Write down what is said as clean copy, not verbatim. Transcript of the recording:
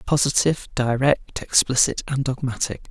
positive, direct, explicit and dogmatic.